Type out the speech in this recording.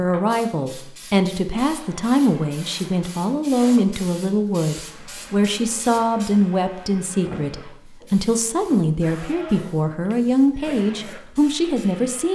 her arrival, and to pass the time away she went all alone into a little wood, where she sobbed and wept in secret, until suddenly there appeared before her a young page whom she had never seen.